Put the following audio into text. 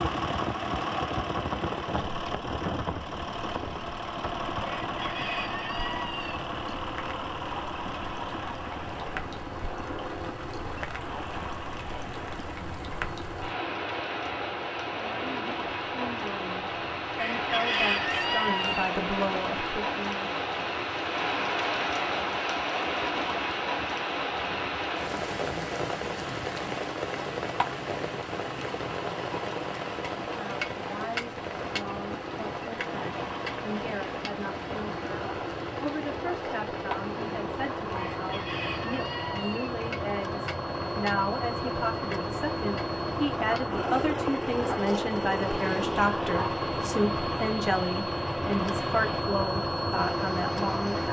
and fell back stunned by the blow of Tiffany. Garrett had not killed her. Over the first half-crown he had said to himself, "Yes, a new-laid eggs." Now, as he pocketed the second, he added the other 2 things mentioned by the parish doctor, soup and jelly, and his heart glowed on that long